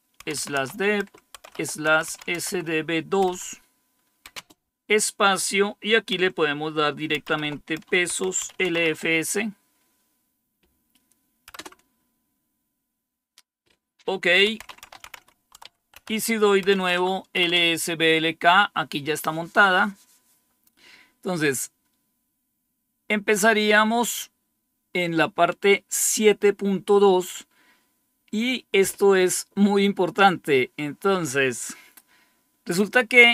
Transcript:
/dev /sdb2 espacio, y aquí le podemos dar directamente pesos LFS. Ok. Y si doy de nuevo LSBLK, aquí ya está montada. Entonces, empezaríamos en la parte 7.2 y esto es muy importante. Entonces, resulta que